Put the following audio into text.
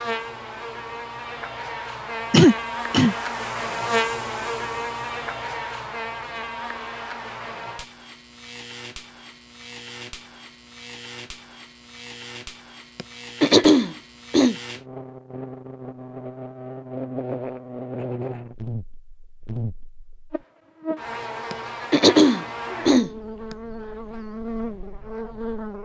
(no speech)